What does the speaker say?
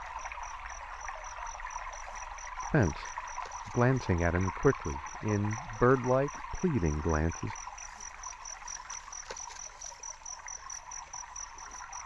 Spence, glancing at him quickly in bird-like, pleading glances.